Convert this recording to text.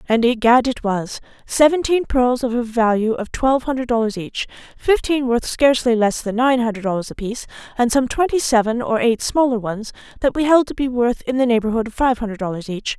And egad it was, 17 pearls of a value of $1,200 each, 15 worth scarcely less than $900 apiece, and some 27 or 8 smaller ones that we held to be worth in the neighborhood of $500 each,